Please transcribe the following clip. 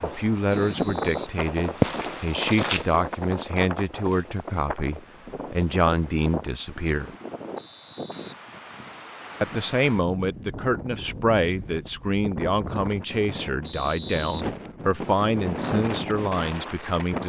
A few letters were dictated, a sheet of documents handed to her to copy, and John Dean disappeared. At the same moment, the curtain of spray that screened the oncoming chaser died down, her fine and sinister lines becoming